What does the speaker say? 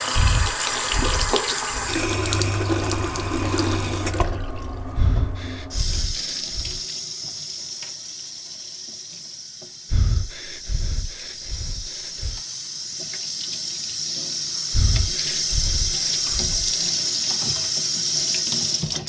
(no speech)